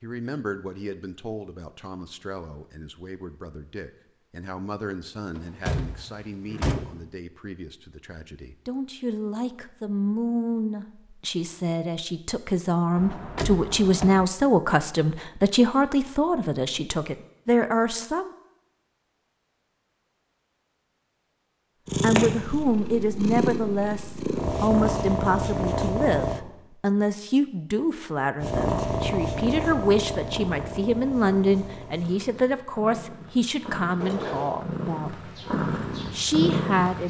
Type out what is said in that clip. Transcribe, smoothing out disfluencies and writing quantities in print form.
He remembered what he had been told about Tom Ostrello and his wayward brother Dick, and how mother and son had had an exciting meeting on the day previous to the tragedy. "Don't you like the moon?" she said as she took his arm, to which she was now so accustomed that she hardly thought of it as she took it. "There are some, and with whom it is nevertheless almost impossible to live, unless you do flatter them." She repeated her wish that she might see him in London, and he said that of course he should come and call. She had